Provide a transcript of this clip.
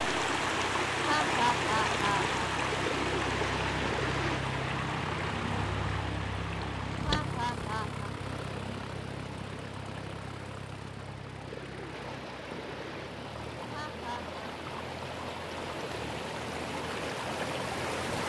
(no speech)